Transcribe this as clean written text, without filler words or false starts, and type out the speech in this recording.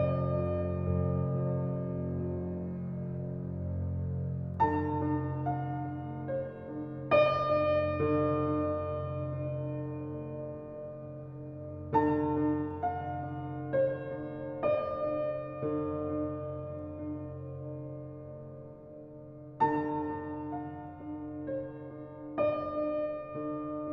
(no speech)